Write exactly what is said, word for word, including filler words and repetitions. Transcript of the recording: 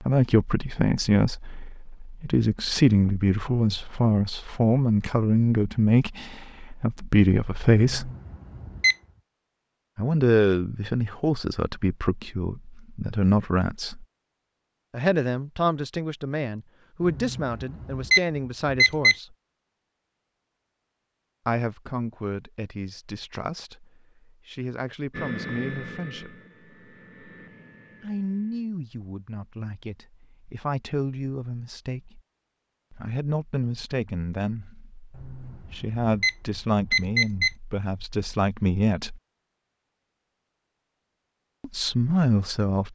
I like your pretty face, yes. It is exceedingly beautiful as far as form and colouring go to make up the beauty of a face. I wonder if any horses are to be procured that are not rats. Ahead of them, Tom distinguished a man who had dismounted and was standing beside his horse. I have conquered Etty's distrust. She has actually promised me her friendship. I knew you would not like it if I told you of a mistake. I had not been mistaken then. She had disliked me, and perhaps disliked me yet. Smile so often.